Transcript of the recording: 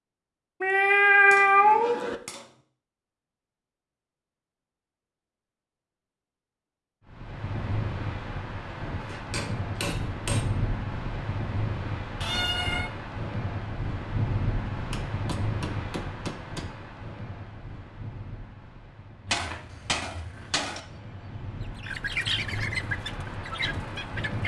(no speech)